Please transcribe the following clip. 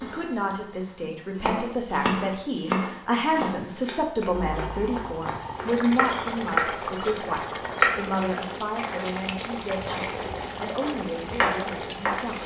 He could not at this date repent of the fact that he, a handsome, susceptible man of 34, was not in love with his wife, the mother of 5 little men, 2 dead cats, and only a year younger than himself.